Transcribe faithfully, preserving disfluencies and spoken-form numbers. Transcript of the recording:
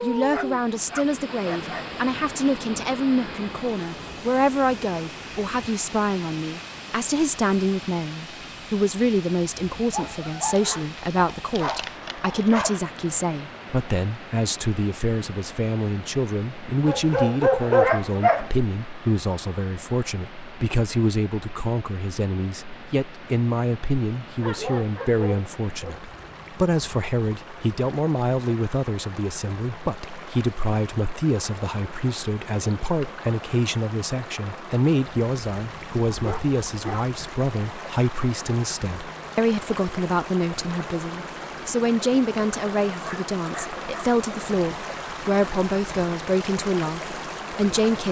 You lurk around as still as the grave, and I have to look into every nook and corner, wherever I go, or have you spying on me. As to his standing with Mary, who was really the most important figure socially about the court, I could not exactly say. But then, as to the affairs of his family and children, in which indeed, according to his own opinion, he was also very fortunate, because he was able to conquer his enemies, yet, in my opinion, he was herein very unfortunate. But as for Herod, he dealt more mildly with others of the assembly, but he deprived Matthias of the high priesthood as in part an occasion of this action, and made Joazar, who was Matthias's wife's brother, high priest in his stead. Mary had forgotten about the note in her bosom, so when Jane began to array her for the dance, it fell to the floor, whereupon both girls broke into a laugh, and Jane kissed